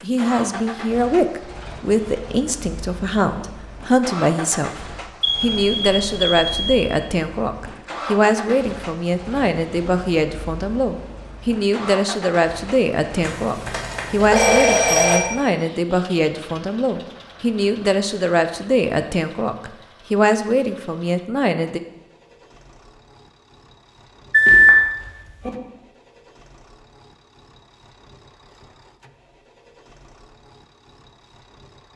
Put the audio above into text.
He has been here a week, with the instinct of a hound, hunting by himself. He knew that I should arrive today at 10 o'clock. He was waiting for me at 9 at the Barrière de Fontainebleau. He knew that I should arrive today at 10 o'clock. He was waiting for me at 9 at the Barrière de Fontainebleau. He knew that I should arrive today at 10 o'clock. He was waiting for me at 9 at the...